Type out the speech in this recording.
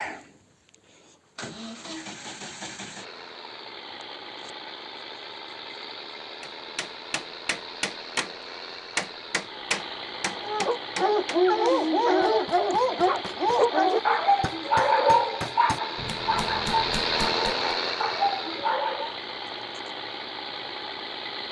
(no speech)